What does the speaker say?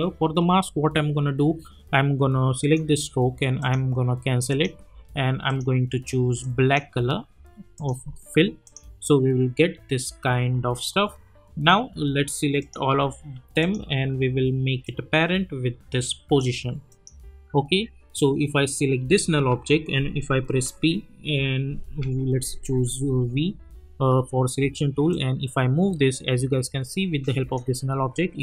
For the mask, what I'm gonna do, I'm gonna select the stroke and I'm gonna cancel it, and I'm going to choose black color of fill, so we will get this kind of stuff. Now let's select all of them and we will make it apparent with this position. Okay, so if I select this null object and if I press P and let's choose V for selection tool, and if I move this, as you guys can see, with the help of this null object,